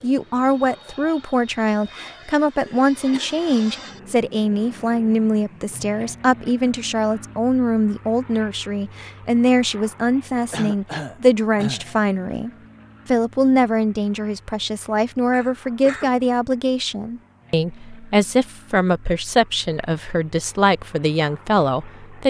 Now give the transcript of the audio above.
"You are wet through, poor child. Come up at once and change," said Amy, flying nimbly up the stairs, up even to Charlotte's own room, the old nursery, and there she was unfastening the drenched finery. Philip will never endanger his precious life, nor ever forgive Guy the obligation. As if from a perception of her dislike for the young fellow,